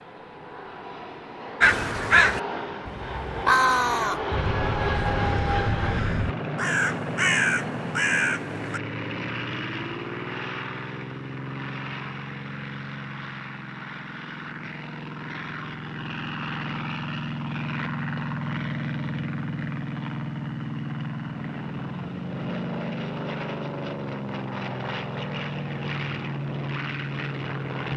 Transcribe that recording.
(no speech)